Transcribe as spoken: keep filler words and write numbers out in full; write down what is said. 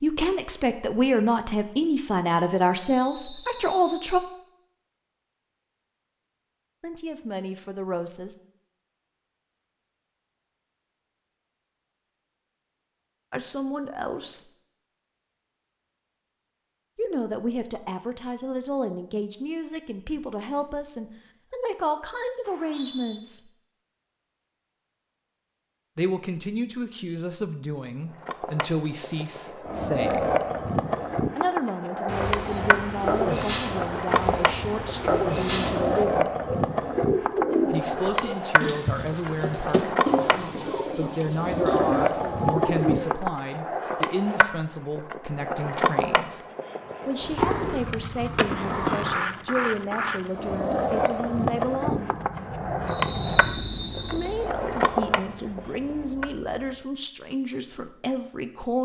You can't expect that we are not to have any fun out of it ourselves, after all the trouble. Plenty of money for the Rosas. Or someone else. You know that we have to advertise a little and engage music and people to help us and, and make all kinds of arrangements. They will continue to accuse us of doing until we cease saying. Another moment and they would have been driven by another gust of wind down a short stream leading to the river. The explosive materials are everywhere in parcels, but there neither are, nor can be supplied, the indispensable connecting trains. When she had the papers safely in her possession, Julia naturally looked around to see to whom they belonged. Maida, he answered, brings me letters from strangers from every corner.